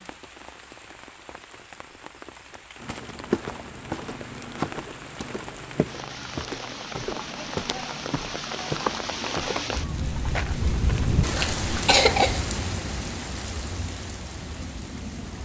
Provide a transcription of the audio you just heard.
(no speech)